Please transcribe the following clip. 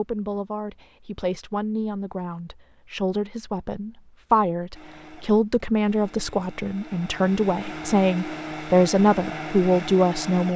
open boulevard, he placed one knee on the ground, shouldered his weapon, fired, killed the commander of the squadron, and turned away, saying, "There's another who will do us no more."